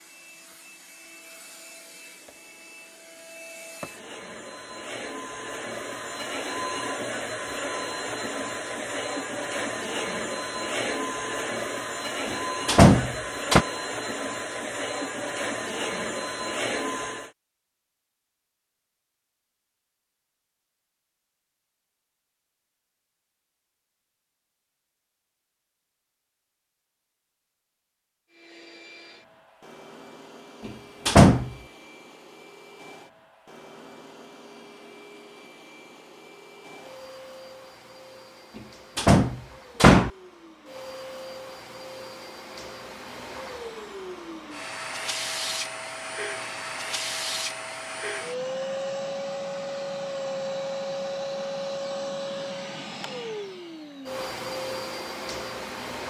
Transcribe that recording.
(no speech)